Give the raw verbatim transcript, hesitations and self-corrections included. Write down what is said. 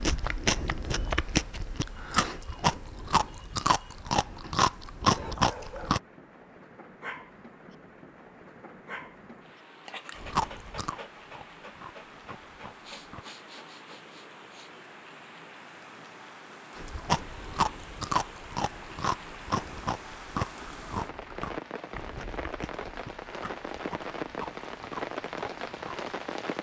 (no speech)